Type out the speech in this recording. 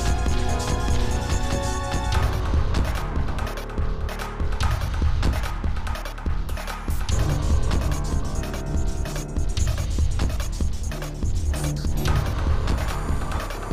(no speech)